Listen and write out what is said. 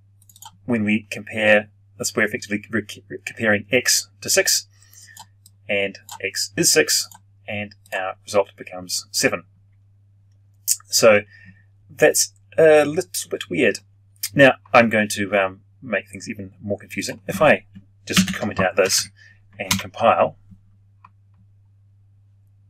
when we compare this, we're effectively comparing x to 6, and x is 6, and our result becomes 7. So that's a little bit weird. Now I'm going to make things even more confusing. If I just comment out this and compile,